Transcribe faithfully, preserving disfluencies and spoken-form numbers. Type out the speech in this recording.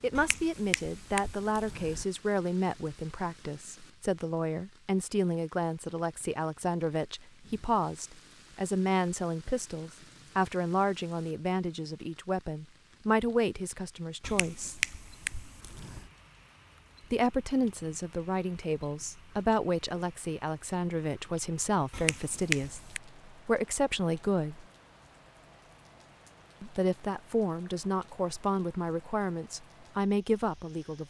"It must be admitted that the latter case is rarely met with in practice," said the lawyer, and stealing a glance at Alexey Alexandrovitch, he paused, as a man selling pistols, after enlarging on the advantages of each weapon, might await his customer's choice. The appurtenances of the writing tables, about which Alexey Alexandrovitch was himself very fastidious, were exceptionally good. "That if that form does not correspond with my requirements, I may give up a legal divorce."